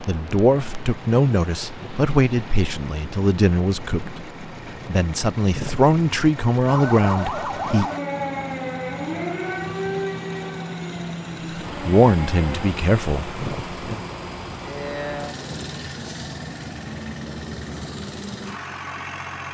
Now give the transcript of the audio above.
The dwarf took no notice, but waited patiently till the dinner was cooked. Then suddenly throwing Treecomber on the ground, he warned him to be careful.